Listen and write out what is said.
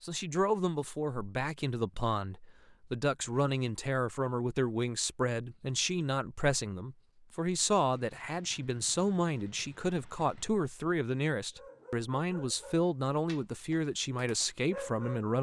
So she drove them before her back into the pond, the ducks running in terror from her with their wings spread, and she not pressing them, for he saw that had she been so minded she could have caught 2 or 3 of the nearest. His mind was filled not only with the fear that she might escape from him and run